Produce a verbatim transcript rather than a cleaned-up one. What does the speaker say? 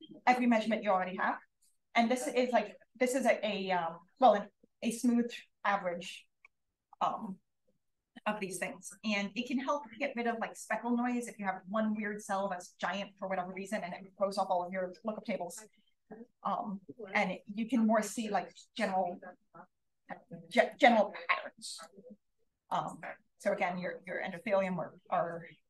every measurement you already have. And this is like, this is a, a um, well, a smooth average um, of these things. And it can help get rid of like speckle noise if you have one weird cell that's giant for whatever reason and it throws off all of your lookup tables. Um, and it, you can more see like general, ge general patterns. Um, so again, your, your endothelium or, or